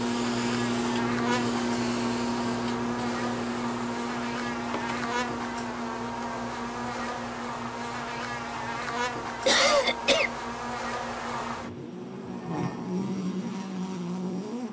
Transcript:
(no speech)